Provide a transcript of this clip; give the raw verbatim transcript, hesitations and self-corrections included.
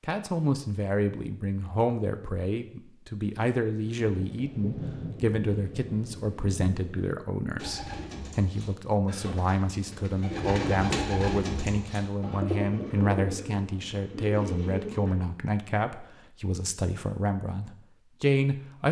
Cats almost invariably bring home their prey to be either leisurely eaten, given to their kittens, or presented to their owners. And he looked almost sublime as he stood on the cold damp floor with a penny candle in one hand, in rather scanty shirt tails and red Kilmarnock nightcap. He was a study for a Rembrandt. Jane, I